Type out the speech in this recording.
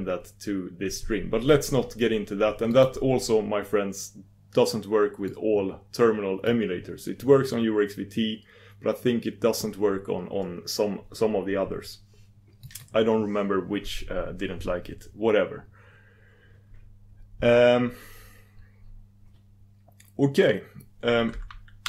that to this string. But let's not get into that. And that also, my friends, doesn't work with all terminal emulators. It works on URXVT, but I think it doesn't work on some of the others. I don't remember which didn't like it. Whatever. Okay.